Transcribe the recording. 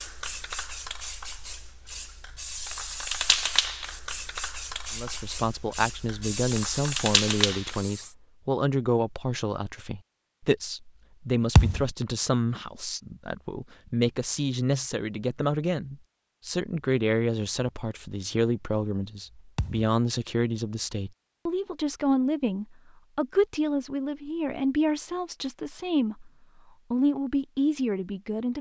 Unless responsible action is begun in some form in the early 20s, will undergo a partial atrophy. This, they must be thrust into some house that will make a siege necessary to get them out again. Certain great areas are set apart for these yearly pilgrimages, beyond the securities of the state. I believe we'll just go on living, a good deal as we live here, and be ourselves just the same. Only it will be easier to be good and to